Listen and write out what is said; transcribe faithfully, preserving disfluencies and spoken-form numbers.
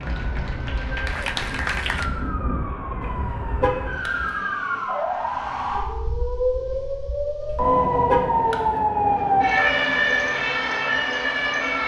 (no speech)